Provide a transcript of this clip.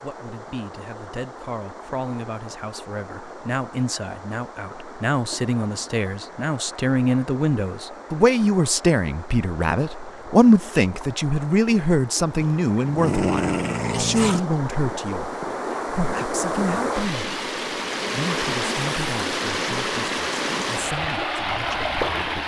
What would it be to have the dead Carl crawling about his house forever, now inside, now out, now sitting on the stairs, now staring in at the windows? The way you were staring, Peter Rabbit, one would think that you had really heard something new and worthwhile. Sure, he won't hurt you. Perhaps he can help you. Then Peter started out for a short distance and sat up to watch.